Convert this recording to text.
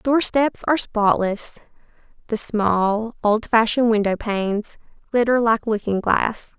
Doorsteps are spotless. The small, old-fashioned window panes glitter like looking glass.